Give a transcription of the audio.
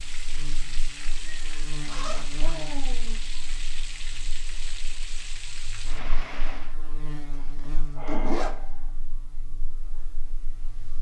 (no speech)